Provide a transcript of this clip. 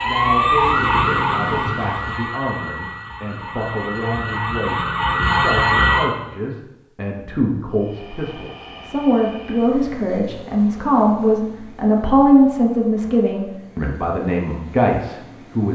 Now Odin travels back to the armory and buckles around his waist his shells and cartridges and 2 Colt's pistols. Somewhere below his courage and his calm was an appalling sense of misgiving. By the name of Geiss, who was